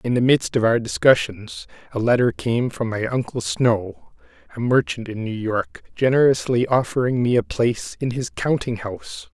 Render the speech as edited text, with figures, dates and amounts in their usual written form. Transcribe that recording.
In the midst of our discussions, a letter came from my Uncle Snow, a merchant in New York, generously offering me a place in his counting house.